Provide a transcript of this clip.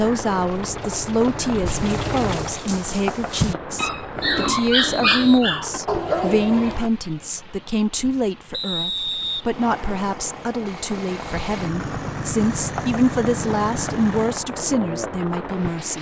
those hours the slow tears made furrows in his haggard cheeks, the tears of remorse, vain repentance, that came too late for earth, but not perhaps utterly too late for heaven, since even for this last and worst of sinners there might be mercy.